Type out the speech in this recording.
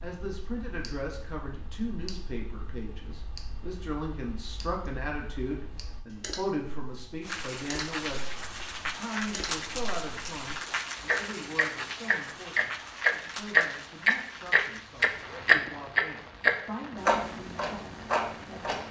As this printed address covered 2 newspaper pages, Mr. Lincoln struck an attitude and quoted from a speech by Daniel Webster. The times were so out of joint, and every word was so important, that the president could not trust himself to speak offhand. Find balance in the